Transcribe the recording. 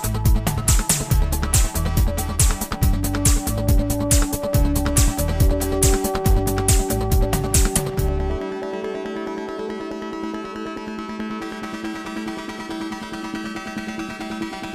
(no speech)